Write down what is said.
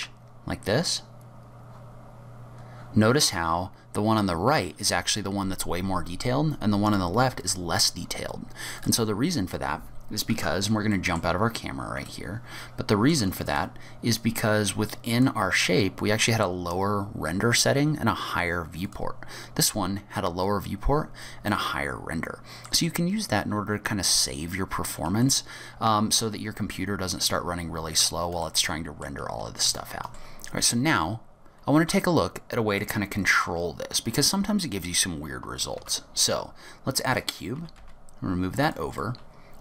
like this. Notice how the one on the right is actually the one that's way more detailed, and the one on the left is less detailed. And so the reason for that is because, and we're going to jump out of our camera right here, but the reason for that is because within our shape we actually had a lower render setting and a higher viewport. This one had a lower viewport and a higher render. So you can use that in order to kind of save your performance so that your computer doesn't start running really slow while it's trying to render all of this stuff out. All right, so now I want to take a look at a way to kind of control this, because sometimes it gives you some weird results. So let's add a cube, remove that over,